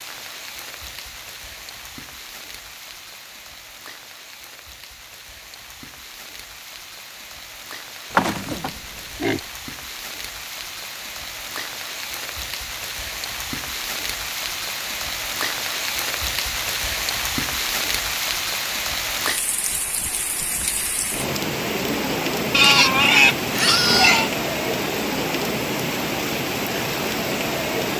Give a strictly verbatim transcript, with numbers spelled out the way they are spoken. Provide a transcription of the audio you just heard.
(no speech)